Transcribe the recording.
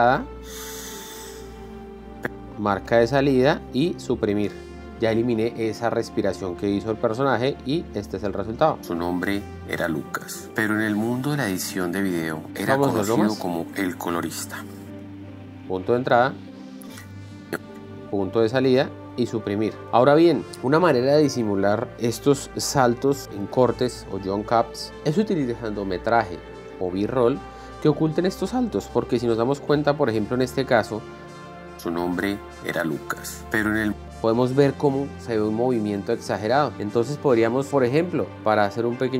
marca de salida y suprimir. Ya eliminé esa respiración que hizo el personaje y este es el resultado. Su nombre era Lucas, pero en el mundo de la edición de video era conocido como el colorista. Punto de entrada, punto de salida y suprimir. Ahora bien, una manera de disimular estos saltos en cortes o jump cuts es utilizando metraje o B-roll que oculten estos saltos, porque si nos damos cuenta, por ejemplo en este caso, su nombre era Lucas, pero en el podemos ver cómo se ve un movimiento exagerado. Entonces podríamos, por ejemplo, para hacer un pequeño